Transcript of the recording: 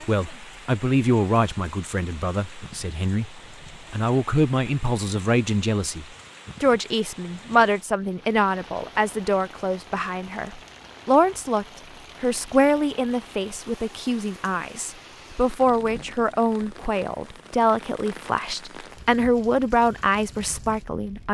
"Well, I believe you are right, my good friend and brother," said Henry, "and I will curb my impulses of rage and jealousy." George Eastman muttered something inaudible as the door closed behind her. Lawrence looked her squarely in the face with accusing eyes, before which her own quailed, delicately flushed, and her wood-brown eyes were sparkling